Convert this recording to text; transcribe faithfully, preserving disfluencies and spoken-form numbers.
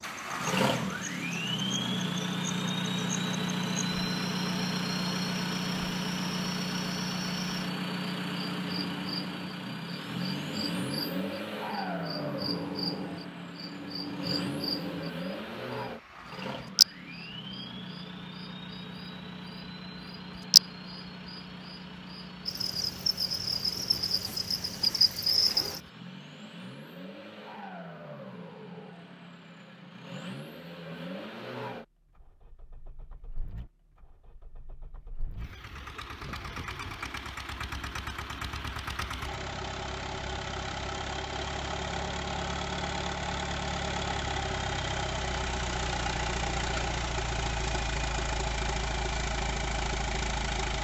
(no speech)